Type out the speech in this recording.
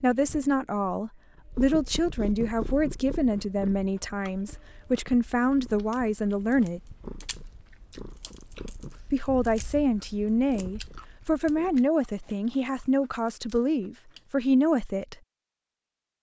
Now this is not all. Little children do have words given unto them many times, which confound the wise and the learned. Behold, I say unto you, Nay. For if a man knoweth a thing, he hath no cause to believe, for he knoweth it.